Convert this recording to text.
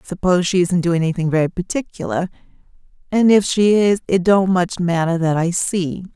Suppose she isn't doing anything very particular, and if she is, it don't much matter that I see.